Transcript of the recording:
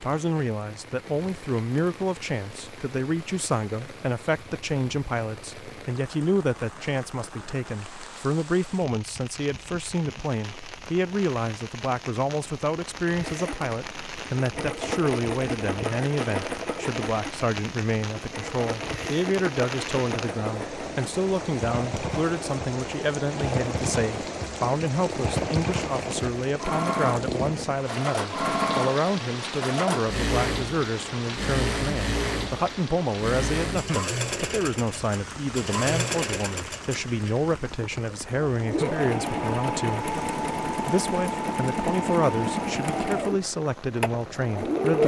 Tarzan realized that only through a miracle of chance could they reach Usanga and effect the change in pilots, and yet he knew that that chance must be taken, for in the brief moments since he had first seen the plane, he had realized that the Black was almost without experience as a pilot, and that death surely awaited them in any event, should the Black Sergeant remain at the control. The aviator dug his toe into the ground, and still looking down, blurted something which he evidently hated to say. Bound and helpless, the English officer lay upon the ground at one side of another, while around him stood a number of the Black deserters from the German command. The hut and boma were as they had left them, but there was no sign of either the man or the woman. There should be no repetition of his harrowing experience with Maratu. This wife and the 24 others should be carefully selected and well trained.